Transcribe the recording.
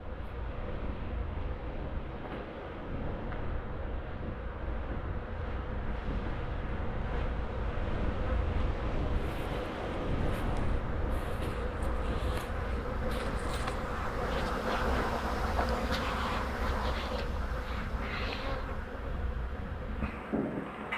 (no speech)